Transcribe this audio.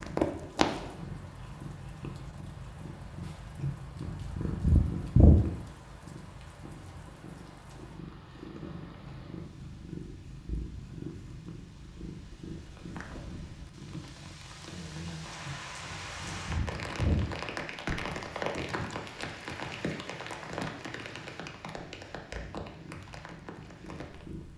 (no speech)